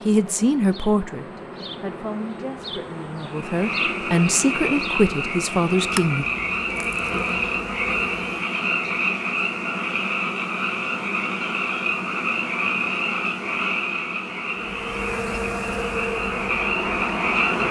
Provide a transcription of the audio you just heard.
He had seen her portrait, had fallen desperately in love with her, and secretly quitted his father's kingdom.